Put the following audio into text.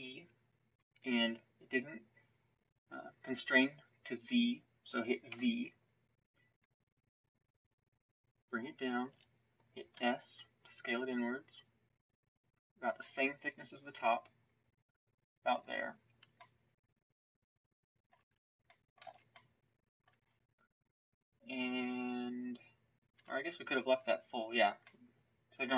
E, and it didn't constrain to Z, so hit Z, bring it down, hit S to scale it inwards, about the same thickness as the top, about there. And, or I guess we could have left that full, yeah.